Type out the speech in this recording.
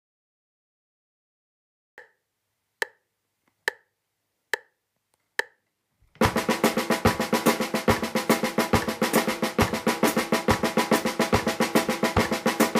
(no speech)